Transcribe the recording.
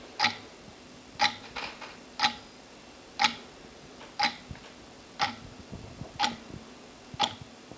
(no speech)